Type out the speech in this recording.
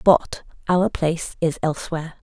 but our place is elsewhere.